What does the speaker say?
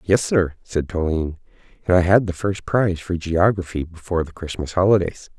"Yes, sir," said Pauline, "and I had the first prize for geography before the Christmas holidays."